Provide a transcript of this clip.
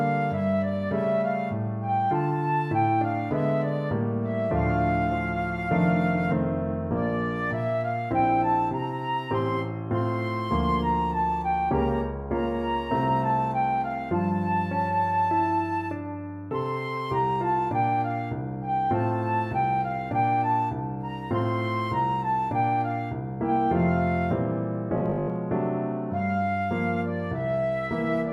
(no speech)